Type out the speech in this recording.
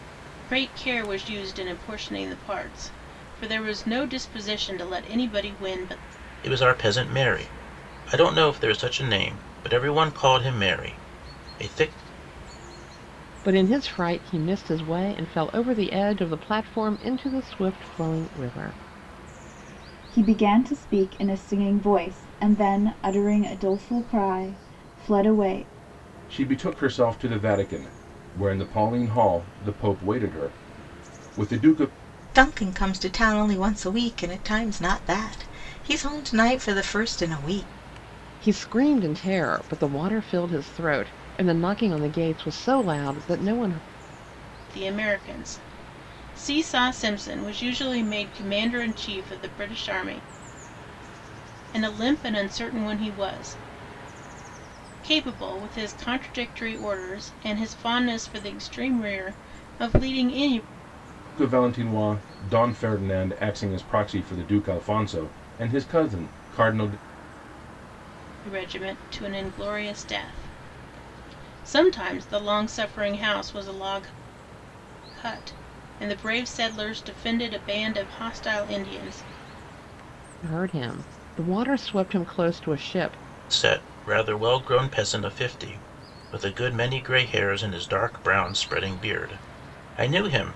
Great care was used in apportioning the parts, for there was no disposition to let anybody win but... It was our peasant Mary. I don't know if there is such a name, but everyone called him Mary. A thick... But in his fright he missed his way and fell over the edge of the platform into the swift-flowing river. He began to speak in a singing voice, and then, uttering a doleful cry, fled away. She betook herself to the Vatican, where in the Pauline Hall the Pope waited her. With the Duke of... Duncan comes to town only once a week, and at times not that. He's home tonight for the first in a week. He screamed in terror, but the water filled his throat, and the knocking on the gates was so loud that no one... The Americans. Seesaw Simpson was usually made commander-in-chief of the British Army, and a limp and uncertain one he was. Capable, with his contradictory orders and his fondness for the extreme rear, of leading any... Duke Valentinois, Don Ferdinand acting as proxy for the Duke Alfonso, and his cousin, Cardinal... regiment to an inglorious death. Sometimes the long-suffering house was a log hut, and the brave settlers defended a band of hostile Indians. Heard him. The water swept him close to a ship. Set, rather well-grown peasant of 50, with a good many gray hairs in his dark brown spreading beard. I knew him.